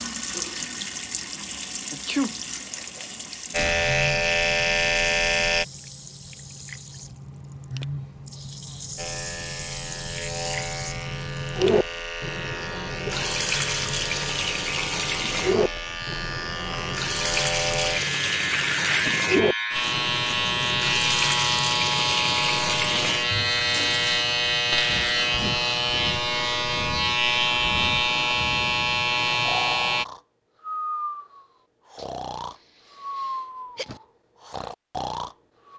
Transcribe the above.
Achoo.